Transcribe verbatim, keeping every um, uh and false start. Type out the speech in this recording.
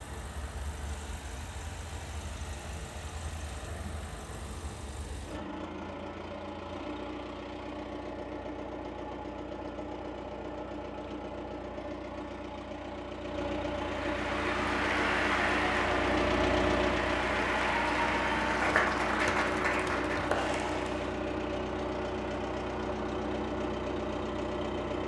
(no speech)